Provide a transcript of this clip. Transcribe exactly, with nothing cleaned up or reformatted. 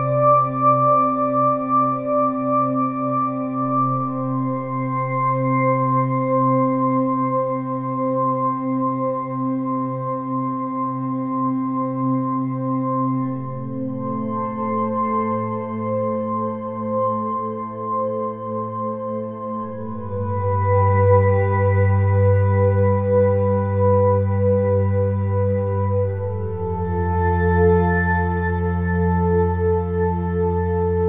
(no speech)